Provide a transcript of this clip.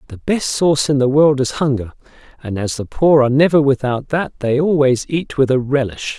The best sauce in the world is hunger, and as the poor are never without that, they always eat with a relish.